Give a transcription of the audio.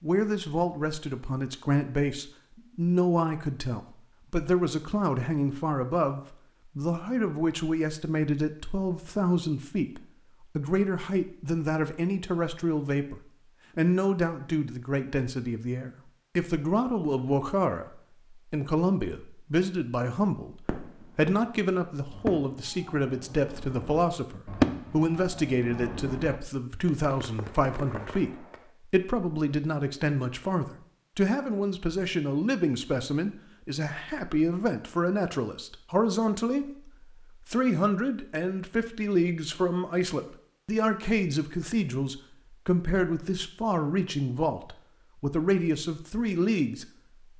Where this vault rested upon its granite base, no eye could tell, but there was a cloud hanging far above, the height of which we estimated at 12,000 feet, a greater height than that of any terrestrial vapor, and no doubt due to the great density of the air. If the grotto of Wokhara, in Colombia, visited by Humboldt, had not given up the whole of the secret of its depth to the philosopher, who investigated it to the depth of 2,500 feet, it probably did not extend much farther. To have in one's possession a living specimen is a happy event for a naturalist. Horizontally, 350 leagues from Iceland. The arcades of cathedrals, compared with this far-reaching vault, with a radius of 3 leagues,